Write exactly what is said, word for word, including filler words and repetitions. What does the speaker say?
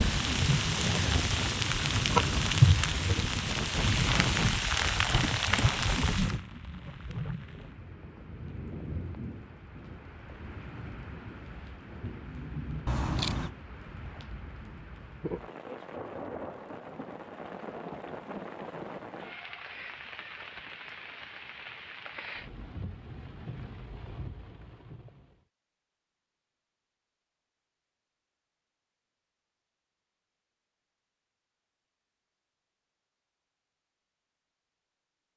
(no speech)